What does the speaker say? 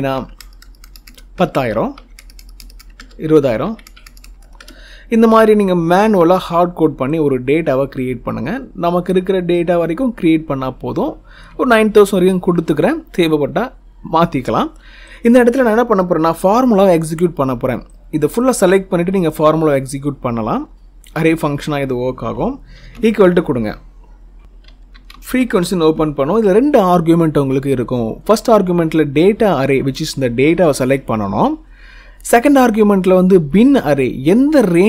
10,000, 20,000 இந்த மாதிரி நீங்கள் மேனுவலாக ஹார்ட் கோட் பண்ணி ஒரு டேட்டாவை க்ரியேட் பண்ணுங்கள். நமக்கு இருக்கிற டேட்டா வரைக்கும் க்ரியேட் பண்ணால் போதும். ஒரு 9,000 வரைக்கும் கொடுத்துக்கிறேன், தேவைப்பட்டால் மாற்றிக்கலாம். இந்த இடத்துல நான் என்ன பண்ண போகிறேன்னா ஃபார்முலாவை எக்ஸிக்யூட் பண்ண போகிறேன். இதை ஃபுல்லாக செலக்ட் பண்ணிவிட்டு நீங்கள் ஃபார்முலாவை எக்ஸிக்யூட் பண்ணலாம். அரே ஃபங்க்ஷனாக இது ஒர்க் ஆகும். ஈக்குவல்ட்டு கொடுங்க. ஃப்ரீக்வன்சின்னு ஓப்பன் பண்ணும். இதில் 2 ஆர்குமெண்ட் உங்களுக்கு இருக்கும். First ஆர்குமெண்ட்டில் data array which is இந்த டேட்டாவை செலக்ட் பண்ணணும். செகண்ட் ஆர்குமெண்ட்டில் வந்து பின் அரே, எந்த